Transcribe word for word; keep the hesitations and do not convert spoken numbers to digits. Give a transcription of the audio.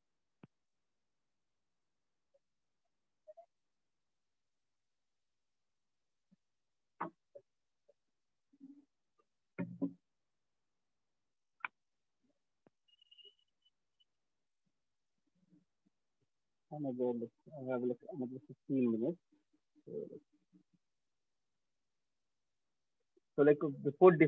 Another, I have like another fifteen minutes. So, so like before